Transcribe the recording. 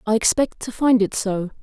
I expect to find it so.